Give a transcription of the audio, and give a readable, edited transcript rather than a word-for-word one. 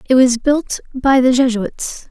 It was built by the Jesuits.